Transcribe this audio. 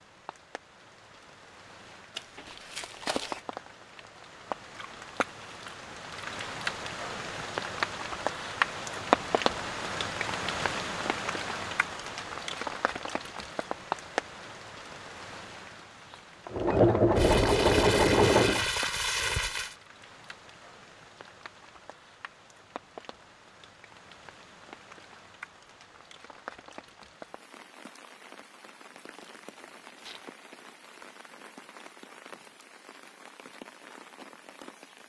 (no speech)